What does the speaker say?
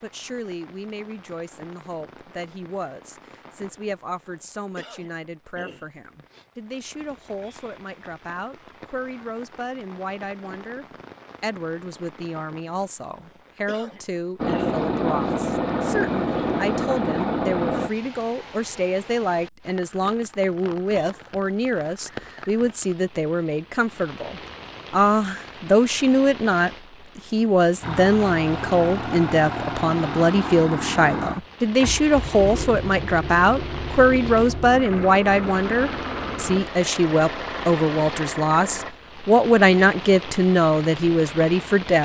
but surely we may rejoice in the hope that he was, since we have offered so much united prayer for him." "Did they shoot a hole so it might drop out?" queried Rosebud in wide-eyed wonder. Edward was with the army also. Harold, too, and Philip Ross. "Certainly. I told them they were free to go or stay as they liked, and as long as they were with or near us, we would see that they were made comfortable." Ah, though she knew it not, he was then lying cold in death upon the bloody field of Shiloh. "Did they shoot a hole so it might drop out?" queried Rosebud in wide-eyed wonder. See, as she wept over Walter's loss, what would I not give to know that he was ready for death